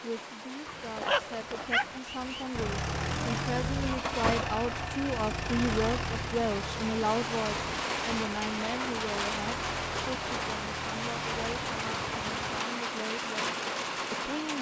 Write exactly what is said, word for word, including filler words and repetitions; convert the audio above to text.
With these dogs, epithet and Santander, and presently cried out two or three words of Welsh in a loud voice, and the nine men who were ahead shifted them somewhat away from us and went down the glade westward. The queen!